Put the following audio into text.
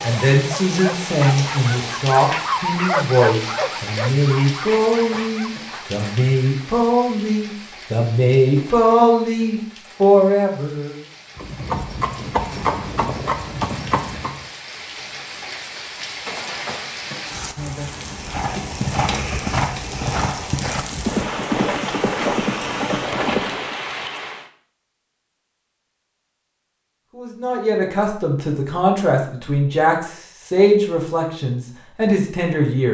And then Susan sang in her soft, cooing voice, the maple leaf, the maple leaf, the maple leaf forever. Who was not yet accustomed to the contrast between Jack's sage reflections and his tender years.